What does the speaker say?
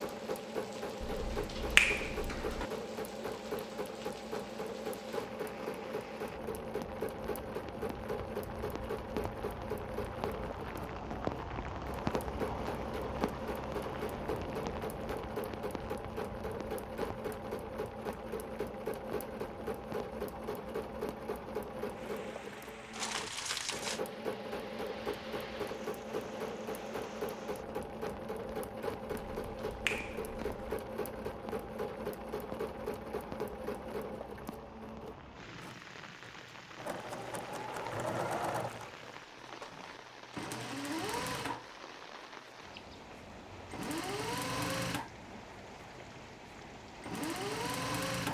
(no speech)